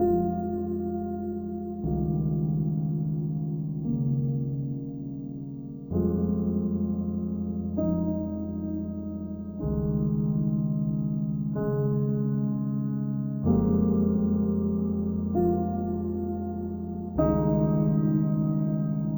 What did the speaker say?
(no speech)